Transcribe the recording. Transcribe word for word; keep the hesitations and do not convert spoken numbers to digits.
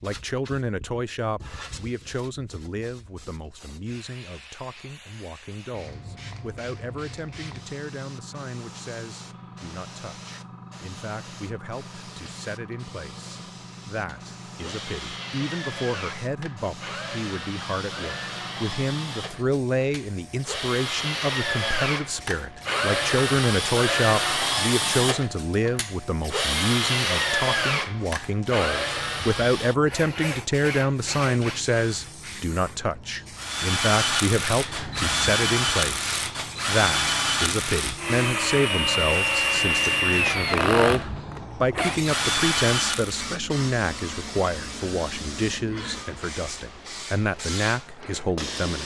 Like children in a toy shop, we have chosen to live with the most amusing of talking and walking dolls, without ever attempting to tear down the sign which says, "Do not touch." In fact, we have helped to set it in place. That is a pity. Even before her head had bumped, he would be hard at work. With him, the thrill lay in the inspiration of the competitive spirit. Like children in a toy shop, we have chosen to live with the most amusing of talking and walking dolls, without ever attempting to tear down the sign which says, "Do not touch." In fact, we have helped to set it in place. That is a pity. Men have saved themselves, since the creation of the world, by keeping up the pretense that a special knack is required for washing dishes and for dusting, and that the knack is wholly feminine.